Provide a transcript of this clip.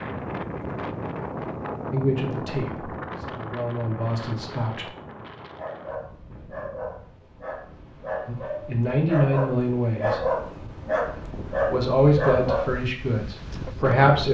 Language of the tape, set a well-known Boston Scotch. In 99 million ways, was always glad to furnish goods. Perhaps